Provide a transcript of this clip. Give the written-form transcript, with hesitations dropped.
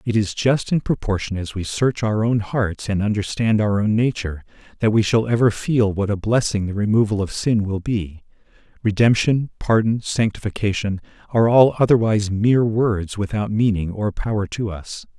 It is just in proportion as we search our own hearts and understand our own nature that we shall ever feel what a blessing the removal of sin will be. Redemption, pardon, sanctification are all otherwise mere words without meaning or power to us.